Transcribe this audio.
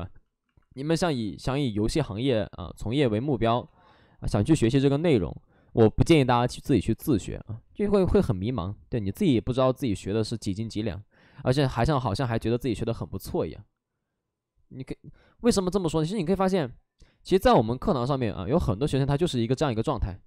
你们想以游戏行业从业为目标想去学习这个内容，我不建议大家自己去自学就会很迷茫，对，你自己也不知道自己学的是几斤几两，而且好像还觉得自己学的很不错一样。为什么这么说呢？其实你可以发现，其实在我们课堂上面有很多学生他就是这样一个状态，